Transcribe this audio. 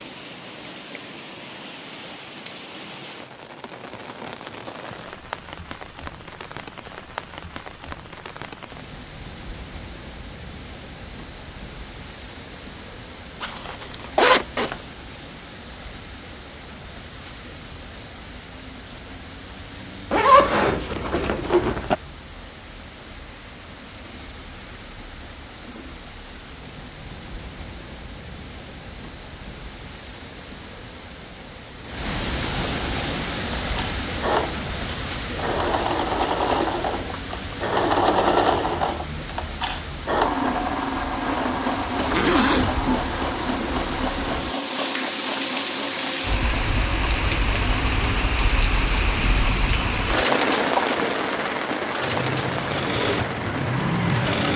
(no speech)